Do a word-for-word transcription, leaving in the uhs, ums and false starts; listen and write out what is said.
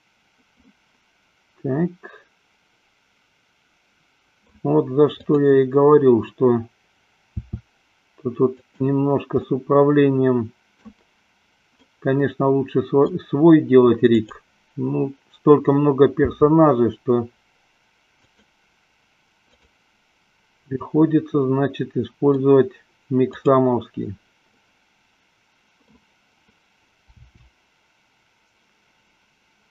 Так. Вот за что я и говорил, что тут немножко с управлением, конечно, лучше свой, свой делать риг. Ну, столько много персонажей, что приходится, значит, использовать миксамовский.